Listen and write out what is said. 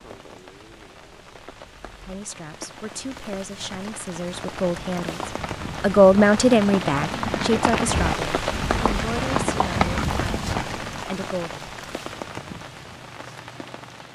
Penny straps were 2 pairs of shining scissors with gold handles, a gold-mounted emery bag shaped like a strawberry, an embroidery scenario, and a gold